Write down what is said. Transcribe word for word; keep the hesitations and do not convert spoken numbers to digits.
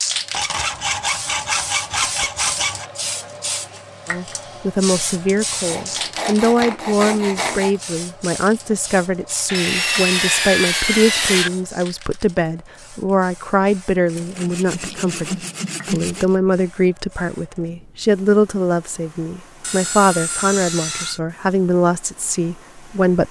With a most severe cold, and though I bore me bravely, my aunts discovered it soon, when, despite my piteous pleadings, I was put to bed, where I cried bitterly and would not be comforted. Though my mother grieved to part with me, she had little to love save me. My father, Conrad Montresor, having been lost at sea, when but